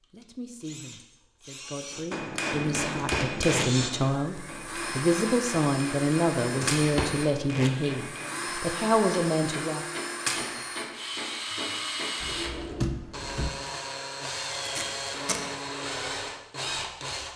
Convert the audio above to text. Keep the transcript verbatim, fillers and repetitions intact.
Let me see him, said Godfrey, in his heart detesting the child, a visible sign that another was nearer to Letty than he. But how was a man to write?